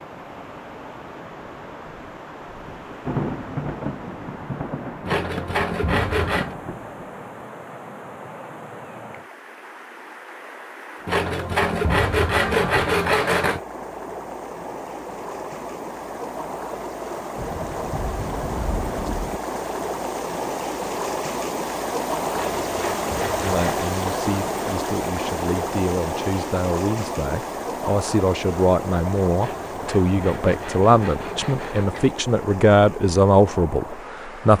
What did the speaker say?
Tuesday or Wednesday, I said I should write no more till you got back to London. And affectionate regard is unalterable. Nothing